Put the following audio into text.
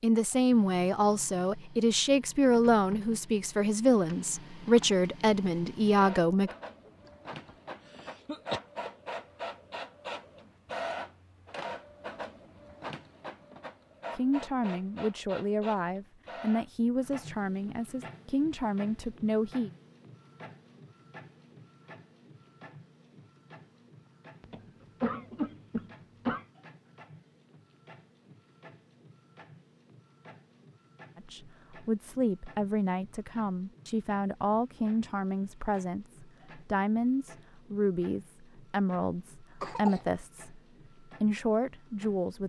In the same way, also, it is Shakespeare alone who speaks for his villains, Richard, Edmund, Iago, King Charming would shortly arrive, and that he was as charming as his King Charming took no heed. Would sleep every night to come. She found all King Charming's presents, diamonds, rubies, emeralds, amethysts, in short, jewels with